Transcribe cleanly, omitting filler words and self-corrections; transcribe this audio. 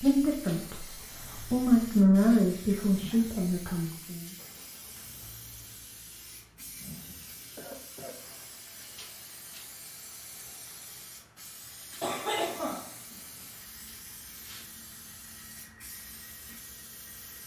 in the front, almost morose before sheep ever comes in.